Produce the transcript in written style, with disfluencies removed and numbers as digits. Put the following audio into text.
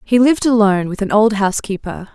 He lived alone with an old housekeeper